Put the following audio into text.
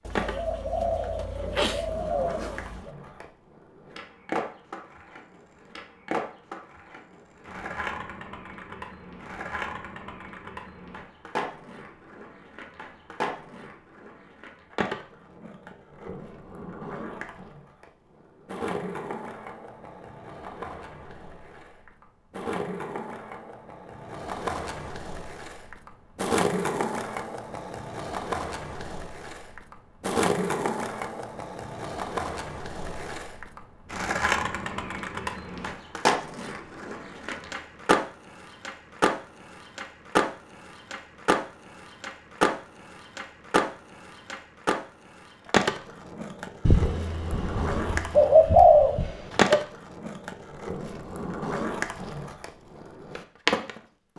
(no speech)